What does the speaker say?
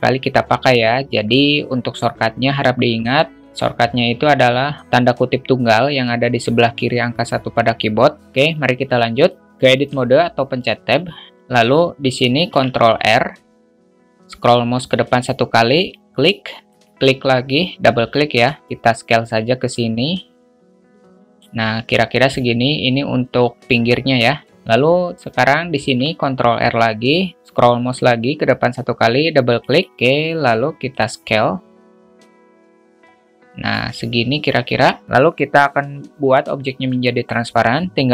kali kita pakai ya. Jadi untuk shortcutnya harap diingat, shortcutnya itu adalah tanda kutip tunggal yang ada di sebelah kiri angka 1 pada keyboard. Oke, mari kita lanjut ke edit mode atau pencet tab. Lalu di sini Ctrl R, scroll mouse ke depan 1 kali, klik lagi, double klik ya. Kita scale saja ke sini. Nah, kira-kira segini, ini untuk pinggirnya ya. Lalu sekarang di sini Ctrl R lagi, scroll mouse lagi ke depan 1 kali, double klik. Oke, lalu kita scale. Nah, segini kira-kira. Lalu kita akan buat objeknya menjadi transparan. Tinggal